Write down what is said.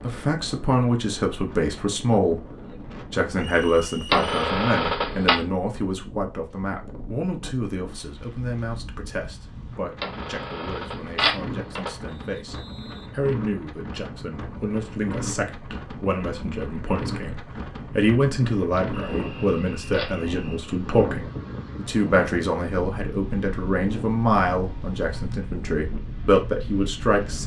Effects upon which his hopes were based were small. Jackson had less than 5,000 men, and in the north he was wiped off the map. One or two of the officers opened their mouths to protest, but checked their words when they saw Jackson's stern face. Harry knew that Jackson would not linger a second when a messenger from Points came, and he went into the library where the minister and the general stood talking. The 2 batteries on the hill had opened at a range of a mile on Jackson's infantry, felt that he would strike